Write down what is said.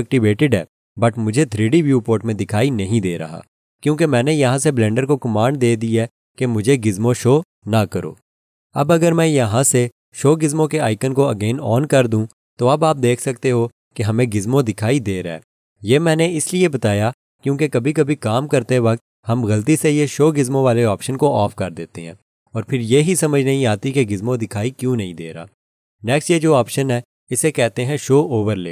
Activated है but मुझे 3D view port में दिखाई नहीं दे रहा क्योंकि मैंने यहाँ से ब्लेंडर को कमांड दे दी है कि मुझे गिज़्मो शो ना करो। अब अगर मैं यहाँ से शो गिज़्मो के आइकन को अगेन ऑन कर दूँ तो अब आप देख सकते हो कि हमें गिज़्मो दिखाई दे रहा है। ये मैंने इसलिए बताया क्योंकि कभी कभी काम करते वक्त हम गलती से ये शो गिज़्मो वाले ऑप्शन को ऑफ कर देते हैं और फिर यही समझ नहीं आती कि गिज़्मो दिखाई क्यों नहीं दे रहा। नेक्स्ट ये जो ऑप्शन है इसे कहते हैं शो ओवरले।